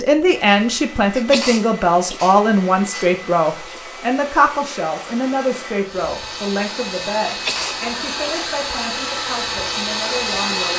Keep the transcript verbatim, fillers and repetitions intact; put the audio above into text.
In the end she planted the jingle bells all in one straight row, and the cockle shells in another straight row, the length of the bed, and she finished by planting the cowslips in another long row